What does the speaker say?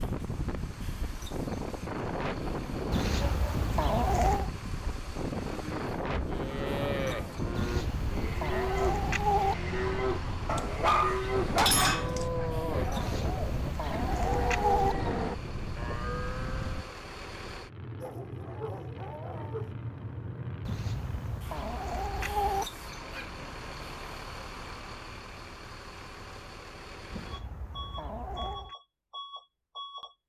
(no speech)